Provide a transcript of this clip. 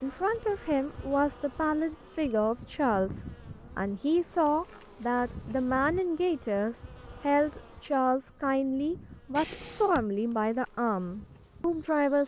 In front of him was the pallid figure of Charles, and he saw that the man in gaiters held Charles kindly but solemnly by the arm. The driver